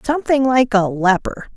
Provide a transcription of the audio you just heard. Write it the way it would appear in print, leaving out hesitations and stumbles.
something like a leper.